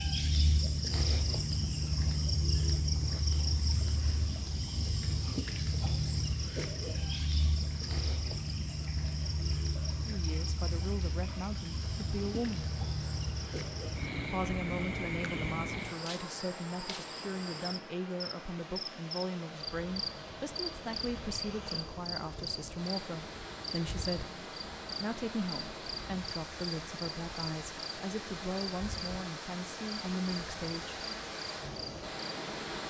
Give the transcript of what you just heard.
Yes, by the rules of Red Mountain, it'd be a woman. Pausing a moment to enable the master to write his certain method of curing the dumb ager upon the book and volume of his brain, Mr. McSnagley proceeded to inquire after Sister Morpher. Then she said, "Now take me home," and dropped the lids of her black eyes, as if to dwell once more in fancy on the mimic stage.